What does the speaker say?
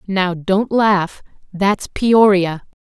Now don't laugh. That's Peoria.